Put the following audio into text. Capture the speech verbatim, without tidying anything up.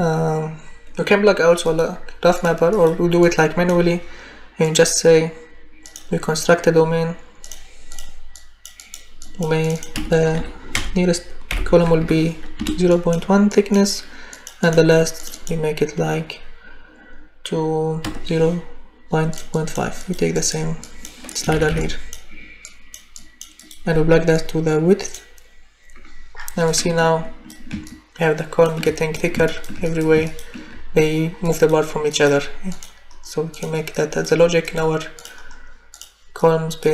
uh, you can plug out ولا graph mapper, or you do it like manually. You can just say we construct a domain, domain the nearest column will be zero point one thickness, and the last we make it like to zero point five. We take the same slider here and we plug that to the width, and we see now we have the column getting thicker every way they move the bar from each other. So we can make that as a logic in our columns.